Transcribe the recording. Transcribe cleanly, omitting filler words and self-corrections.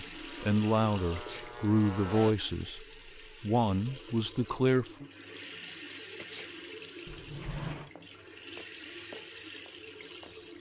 and louder grew the voices. One was the clear